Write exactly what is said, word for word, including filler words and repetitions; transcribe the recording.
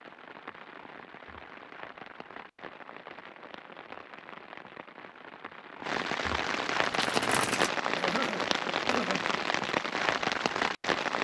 (no speech)